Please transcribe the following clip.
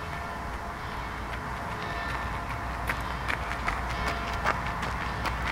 (no speech)